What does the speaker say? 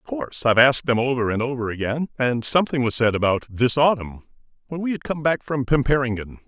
Of course, I've asked them over and over again, and something was said about this autumn, when we had come back from Pimperingen.